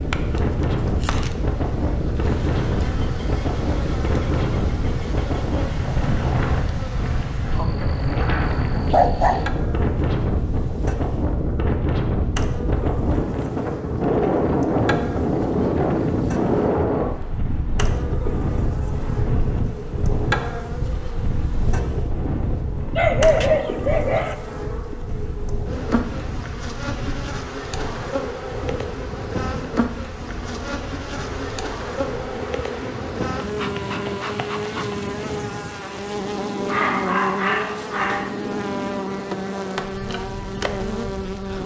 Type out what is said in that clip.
(no speech)